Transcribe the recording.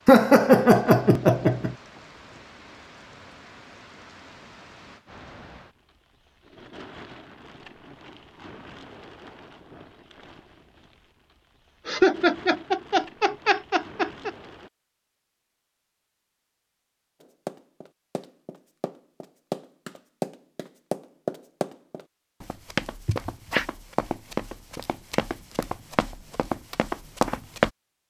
(no speech)